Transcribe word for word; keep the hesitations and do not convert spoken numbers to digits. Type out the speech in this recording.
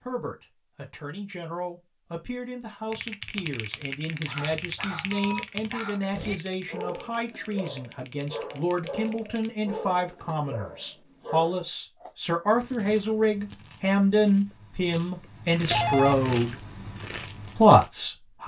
Herbert, Attorney General, appeared in the House of Peers and in His Majesty's name entered an accusation of high treason against Lord Kimbolton and five commoners, Hollis, Sir Arthur Hazelrig, Hampden, Pym, and Strode. Plots.